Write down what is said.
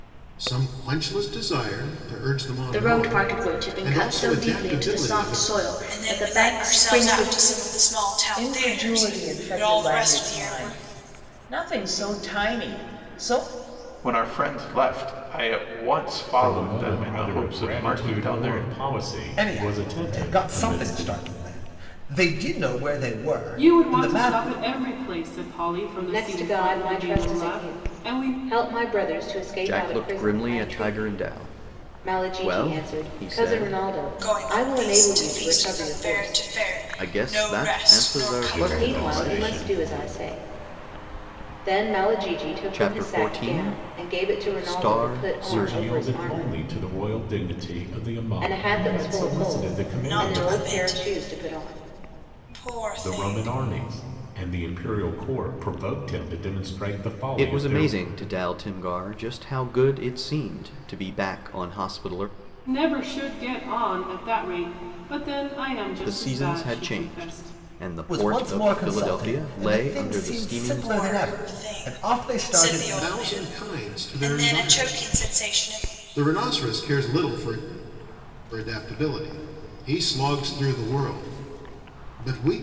some quenchless desire to urge them on. The road part of which had been cut so deeply into the soft soil that the banks sprinkled out to some of the small town theaters, but all the rest of the year. Nothing so tiny, so... When our friends left, I at once followed them in the hopes of marking down their policy. Anyhow, they've got something started there. They did know where they were. You would want to stop at every place, said Polly, from the next to God, my trust is in him. And we help my brothers to escape out of prison. Jack looked grimly at Tiger and Dow. Malagigi answered, Cousin Ronaldo, I will enable you to recover your force. I guess that answers our question. Meanwhile, you must do as I say. Then Malagigi took from his sack gown and gave it to Ronaldo to put on over his armor, only to the royal dignity of the Imam, and a hat that was full of holes, and an old pair of shoes to put on. The Roman armies and the imperial court provoked him to demonstrate the folly. It was amazing to Dal Timgar just how good it seemed to be back on Hospitaller. Never should get on at that rate, but then I am just the seasons had changed. And the port of Philadelphia lay under the steaming water. And off they started, 1,000 kinds to their environment. And then a choking sensation. The rhinoceros cares little for adaptability. He slogs through the world. But we